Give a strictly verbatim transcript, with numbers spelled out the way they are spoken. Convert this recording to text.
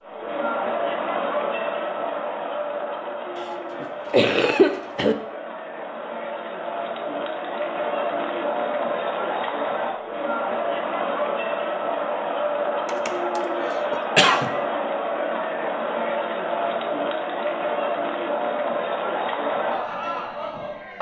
(no speech)